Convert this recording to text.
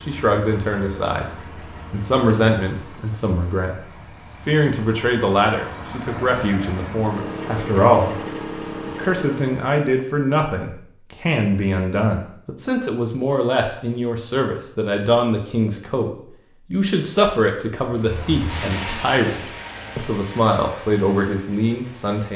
She shrugged and turned aside, in some resentment and some regret. Fearing to betray the latter, she took refuge in the former. After all, the cursed thing I did for nothing can be undone. But since it was more or less in your service that I donned the king's coat, you should suffer it to cover the thief and tyrant. Most of a smile played over his lean, sun-tanned